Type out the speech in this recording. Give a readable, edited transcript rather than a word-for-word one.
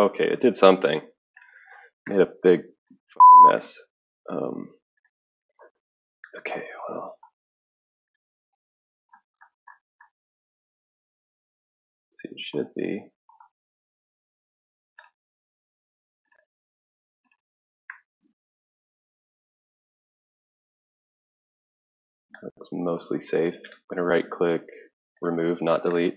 Okay, it did something. Made a big fucking mess. Okay, well. Let's see, it should be. It's mostly safe. I'm going to right click, remove, not delete.